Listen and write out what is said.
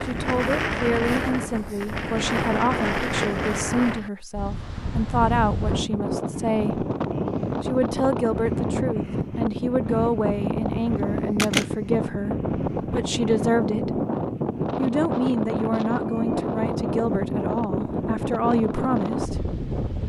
She told it clearly and simply, for she had often pictured this scene to herself and thought out what she must say. She would tell Gilbert the truth, and he would go away in anger and never forgive her. But she deserved it. You don't mean that you are not going to write to Gilbert at all, after all you promised?